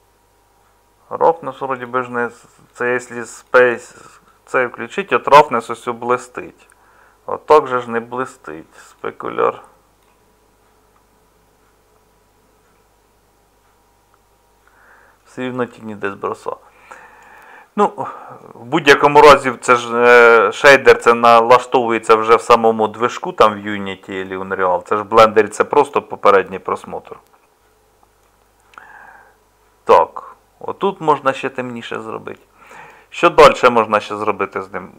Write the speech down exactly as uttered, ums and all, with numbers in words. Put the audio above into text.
Roughness вроді би ж не... Це якщо Space цей включити, от Roughness ось блистить. От так же ж не блистить. Specular. Все рівно тіні десь бросо. Ну, в будь-якому разі це ж е, шейдер це налаштовується вже в самому движку, там в Unity або Unreal. Це ж в блендері це просто попередній просмотр. Так, отут можна ще темніше зробити. Що далі можна ще зробити з ним?